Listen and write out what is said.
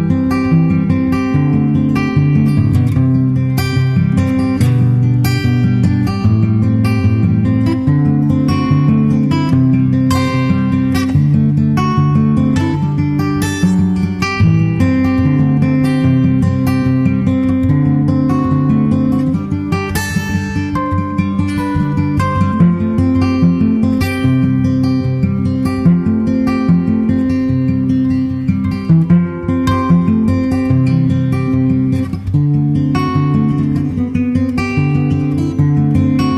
(no speech)